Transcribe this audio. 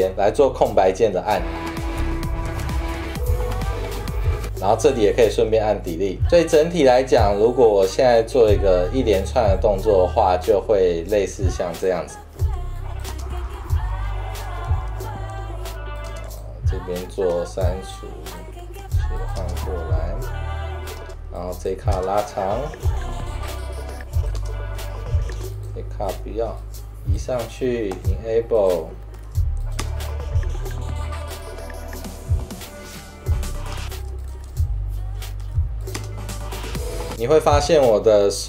来做空白键的按，然后这里也可以顺便按 Delete。所以整体来讲，如果我现在做一个一连串的动作的话，就会类似像这样子。这边做删除，切换过来，然后这卡拉长，这卡不要，移上去 ，Enable。你会发现我的